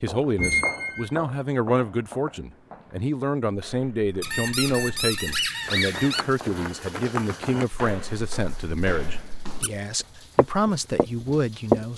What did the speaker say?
His Holiness was now having a run of good fortune, and he learned on the same day that Piombino was taken, and that Duke Hercules had given the King of France his assent to the marriage. Yes, you promised that you would, you know,